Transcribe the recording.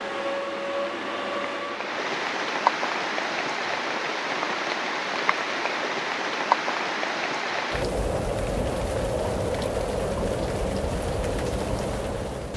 (no speech)